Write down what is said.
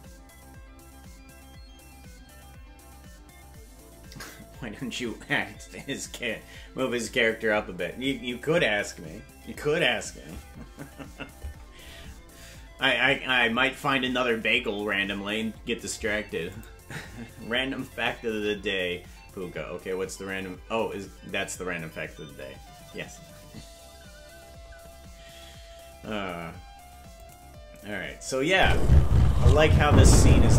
Why don't you act move his character up a bit? You could ask me. You could ask him. I might find another bagel randomly and get distracted. Random fact of the day, Puka. Okay, what's the random? Oh, that's the random fact of the day. Yes. Alright, so yeah. I like how this scene is